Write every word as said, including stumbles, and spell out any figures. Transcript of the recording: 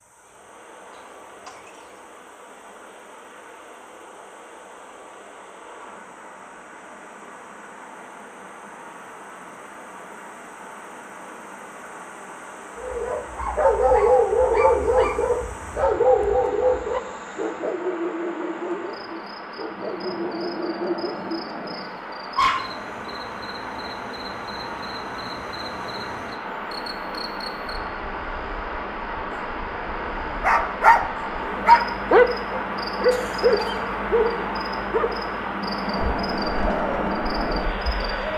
Woo!